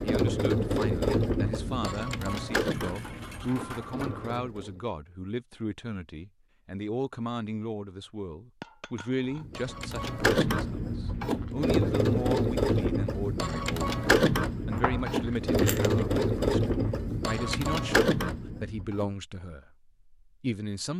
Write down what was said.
He understood, finally, that his father, Ramesses XII, who for the common crowd was a god who lived through eternity, and the all-commanding lord of this world, was really just such a person as others, only a little more weakly than ordinary old, and very much limited in power by the priesthood. Why does he not show them that he belongs to her? Even in some